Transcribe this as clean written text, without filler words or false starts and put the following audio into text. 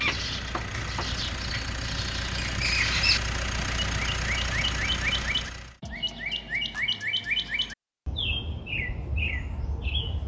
(no speech)